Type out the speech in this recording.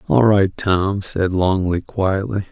"All right, Tom," said Longley quietly.